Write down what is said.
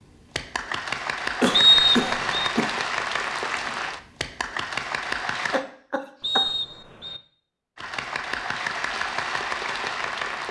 (no speech)